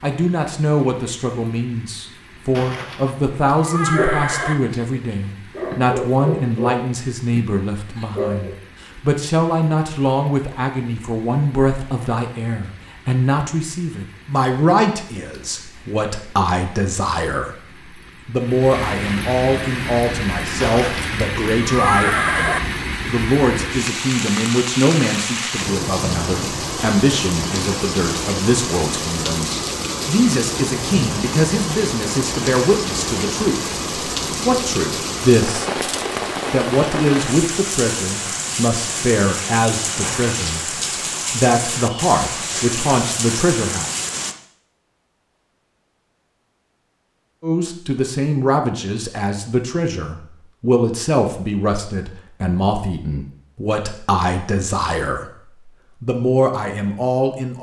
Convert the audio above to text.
I do not know what the struggle means, for of the thousands who pass through it every day, not one enlightens his neighbor left behind. But shall I not long with agony for one breath of thy air, and not receive it? My right is what I desire. The more I am all in all to myself, the greater I am. The Lord's is a kingdom in which no man seeks to be above another. Ambition is of the dirt of this world's kingdoms. Jesus is a king because his business is to bear witness to the truth. What truth? This, that what is with the treasure must fare as the treasure, that the heart which haunts the treasure house goes to the same ravages as the treasure, will itself be rusted and moth-eaten. What I desire. The more I am all in